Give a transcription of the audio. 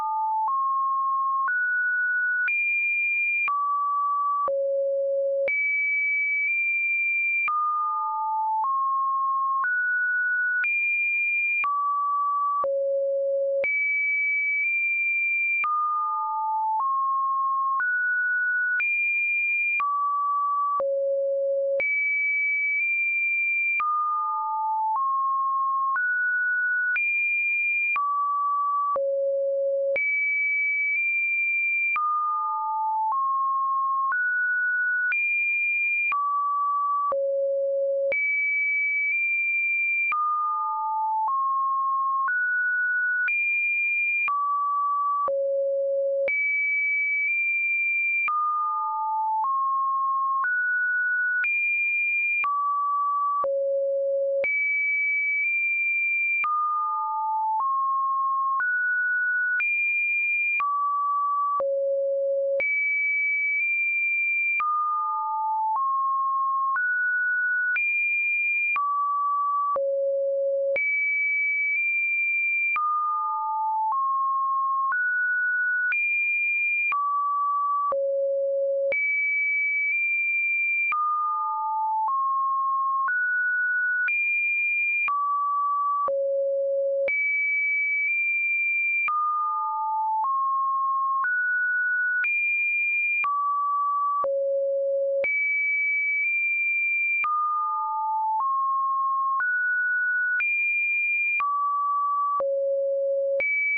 (no speech)